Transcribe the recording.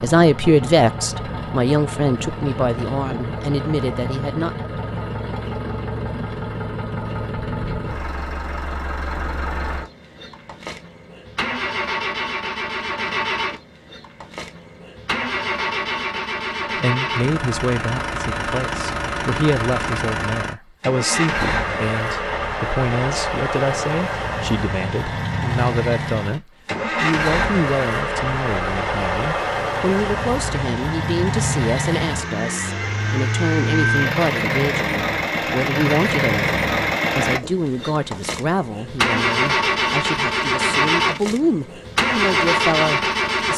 As I appeared vexed, my young friend took me by the arm and admitted that he had not... and made his way back to the place where he had left his old mare. I was sleepy, and the point is, what did I say? She demanded. Now that I've done it, you love me well enough to marry me, Mary? When we were close to him, he beamed to see us and asked us, in a tone anything but engaging, whether we wanted anything. As I do in regard to this gravel, he went on, I should have to assume a balloon. Oh, my dear fellow,